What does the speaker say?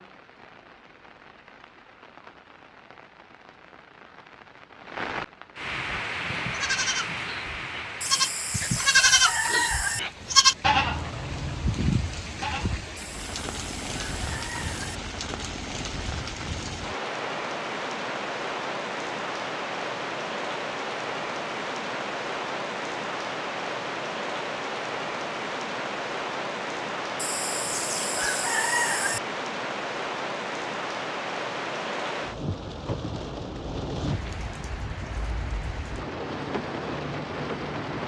(no speech)